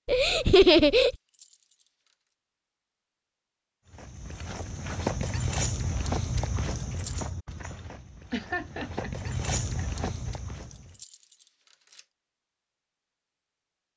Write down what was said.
(no speech)